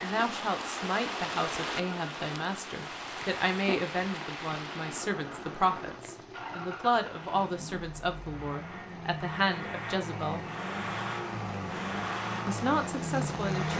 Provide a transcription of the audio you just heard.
And thou shalt smite the house of Ahab thy master, that I may avenge the blood of my servants the prophets, and the blood of all the servants of the Lord, at the hand of Jezebel." Was not successful in